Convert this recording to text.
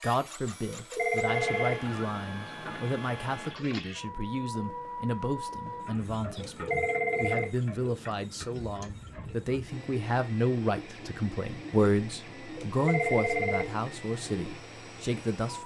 God forbid that I should write these lines, or that my Catholic readers should peruse them in a boasting and vaunting spirit. We have been vilified so long that they think we have no right to complain. Words, going forth from that house or city, shake the dust